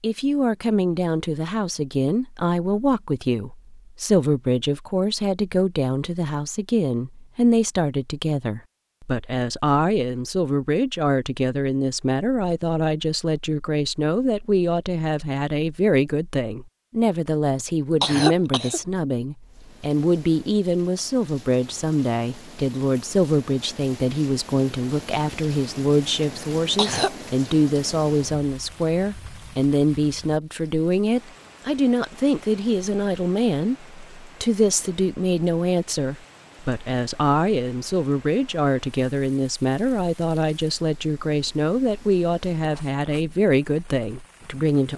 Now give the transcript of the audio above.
If you are coming down to the house again, I will walk with you." Silverbridge, of course, had to go down to the house again, and they started together. "But as I and Silverbridge are together in this matter, I thought I'd just let your Grace know that we ought to have had a very good thing." Nevertheless, he would remember the snubbing, and would be even with Silverbridge some day. Did Lord Silverbridge think that he was going to look after his lordship's horses, and do this always on the square, and then be snubbed for doing it? "I do not think that he is an idle man." To this the Duke made no answer. "But as I and Silverbridge are together in this matter, I thought I'd just let your Grace know that we ought to have had a very good thing." To bring into